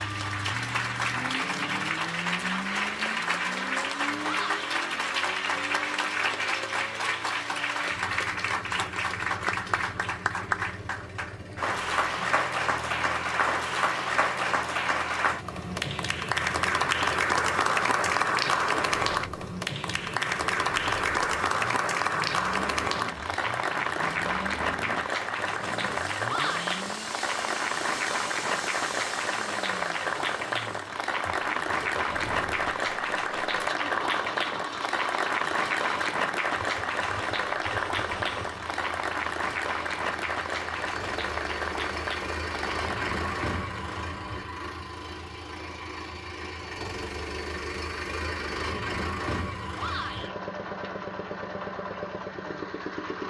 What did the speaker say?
(no speech)